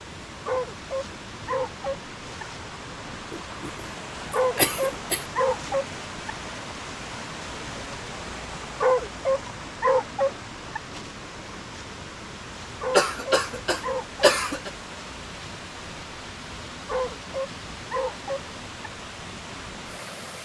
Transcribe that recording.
(no speech)